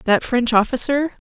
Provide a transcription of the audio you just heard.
That French officer?